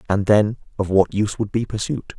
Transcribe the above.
and then of what use would be pursuit.